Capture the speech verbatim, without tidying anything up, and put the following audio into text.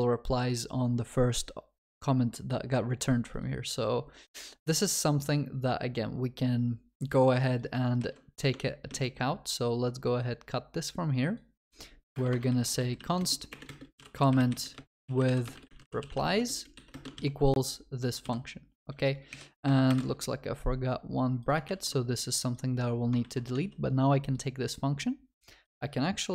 replies on the first comment that got returned from here. So this is something that, again, we can go ahead and take it take out. So let's go ahead, cut this from here. We're gonna say const comment with replies equals this function. Okay, and looks like I forgot one bracket, so this is something that I will need to delete. But now I can take this function, I can actually